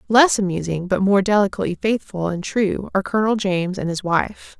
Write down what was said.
Less amusing, but more delicately faithful and true, are Colonel James and his wife.